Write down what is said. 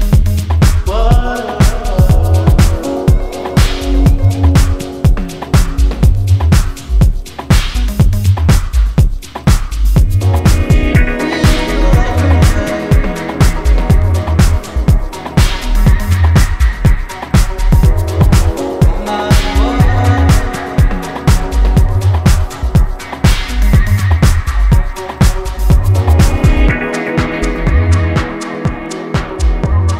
(no speech)